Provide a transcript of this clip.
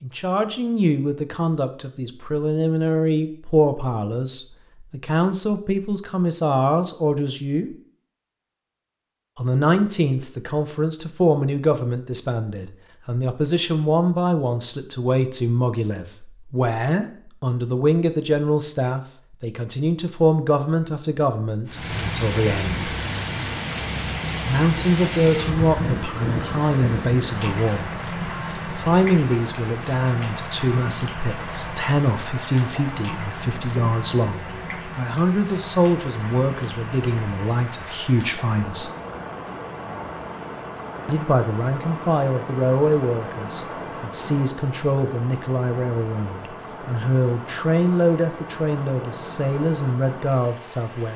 In charging you with the conduct of these preliminary pourparlers, the Council of People's Commissars orders you. On the 19th, the conference to form a new government disbanded, and the opposition one by one slipped away to Mogilev, where, under the wing of the General Staff, they continued to form government after government until the end. Mountains of dirt and rock were piled high in the base of the wall. Climbing these, we looked down into two massive pits, 10 or 15 feet deep and 50 yards long, where hundreds of soldiers and workers were digging in the light of huge fires. Led by the rank and file of the railway workers, had seized control of the Nikolai Railroad and hurled trainload after trainload of sailors and Red Guards southwest.